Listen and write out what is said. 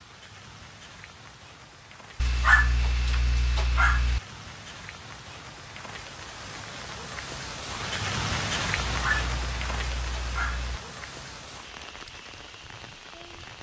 (no speech)